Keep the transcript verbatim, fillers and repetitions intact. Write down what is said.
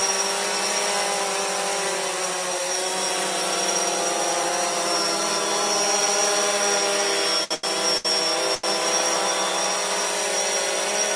(no speech)